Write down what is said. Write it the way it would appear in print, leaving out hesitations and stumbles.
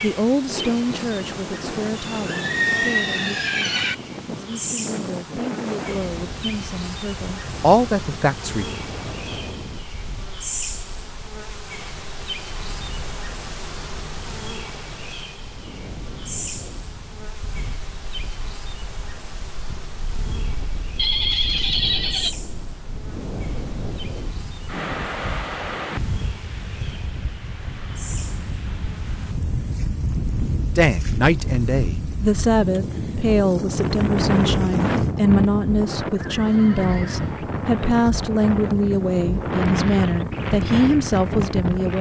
The old stone church with its square tower stood on this street, its eastern window faintly aglow with crimson and purple. All that the facts reveal. Day, night and day. The Sabbath, pale with September sunshine and monotonous with chiming bells, had passed languidly away in his manner that he himself was dimly aware.